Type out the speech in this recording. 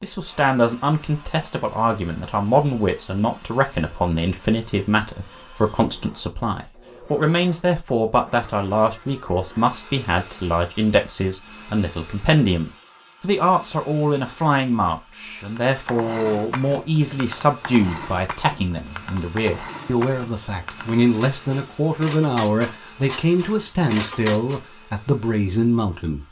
This will stand as an uncontestable argument that our modern wits are not to reckon upon the infinity of matter for a constant supply. What remains therefore but that our last recourse must be had to large indexes and little compendium. For the arts are all in a flying march, and therefore more easily subdued by attacking them in the rear. Be aware of the fact, when in less than a quarter of an hour they came to a standstill at the Brazen Mountain.